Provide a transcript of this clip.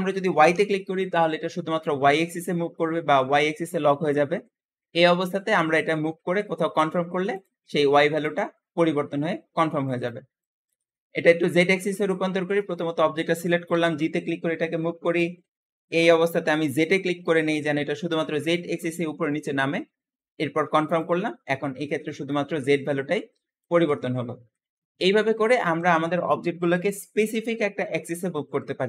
আমরা যদি y তে ক্লিক করি তাহলে এটা শুধুমাত্র y অ্যাক্সিস এ মুভ করবে বা y অ্যাক্সিস এ লক হয়ে যাবে। এই অবস্থাতে আমরা এটা মুভ করে কোথাও কনফার্ম করলে সেই y ভ্যালুটা পরিবর্তন হয়ে কনফার্ম হয়ে যাবে। এটা একটু z অ্যাক্সিস এ রূপান্তর করি। প্রথমত অবজেক্টটা সিলেক্ট করলাম, g তে ক্লিক করে এটাকে মুভ করি। এই অবস্থাতে আমি z এ ক্লিক করে নেই যেন এটা শুধুমাত্র z অ্যাক্সিস এর উপরে নিচে নামে। এরপর কনফার্ম করলাম। এখন এই ক্ষেত্রে শুধুমাত্র z ভ্যালুটাই পরিবর্তন হলো। এইভাবে করে আমরা আমাদের অবজেক্টগুলোকে স্পেসিফিক একটা অ্যাক্সিসে মুভ করতে পারি।